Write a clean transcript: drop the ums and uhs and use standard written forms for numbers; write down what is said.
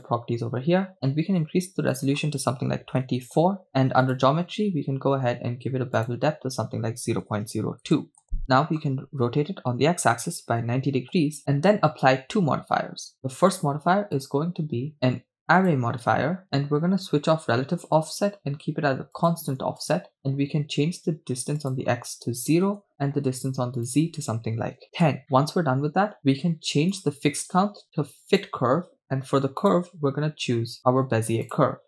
properties over here, and we can increase the resolution to something like 24, and under geometry we can go ahead and give it a bevel depth of something like 0.02. Now we can rotate it on the x-axis by 90 degrees and then apply two modifiers. The first modifier is going to be an array modifier, and we're going to switch off relative offset and keep it at a constant offset, and we can change the distance on the x to 0 and the distance on the z to something like 10. Once we're done with that, we can change the fixed count to fit curve, and for the curve we're going to choose our Bezier curve.